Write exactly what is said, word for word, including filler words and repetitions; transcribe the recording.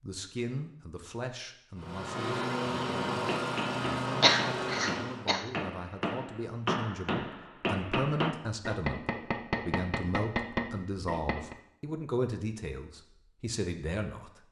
The skin and the flesh and the muscles of the body that I had thought to be unchangeable and permanent as adamant began to melt and dissolve. He wouldn't go into details. He said he dare not.